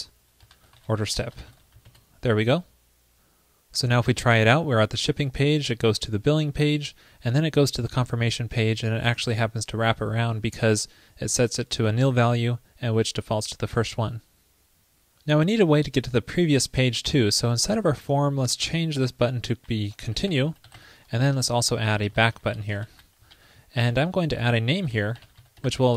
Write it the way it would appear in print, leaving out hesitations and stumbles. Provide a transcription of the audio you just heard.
order step. There we go. So now if we try it out, we're at the shipping page, it goes to the billing page, and then it goes to the confirmation page, and it actually happens to wrap around because it sets it to a nil value, and which defaults to the first one. Now we need a way to get to the previous page too, so instead of our form, let's change this button to be continue, and then let's also add a back button here. And I'm going to add a name here, which will